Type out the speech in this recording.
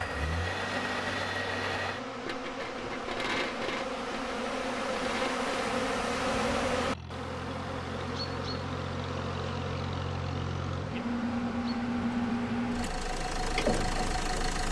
(no speech)